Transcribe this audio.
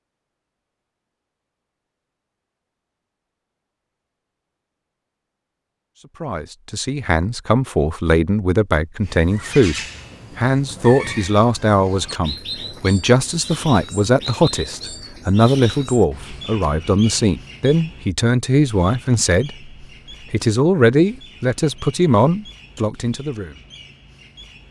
Surprised to see Hans come forth laden with a bag containing food, Hans thought his last hour was come, when just as the fight was at the hottest, another little dwarf arrived on the scene. Then he turned to his wife and said, "It is all ready, let us put him on," locked into the room.